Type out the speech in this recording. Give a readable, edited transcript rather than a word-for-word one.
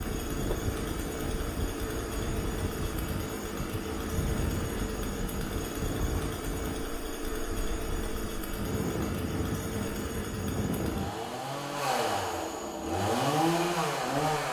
(no speech)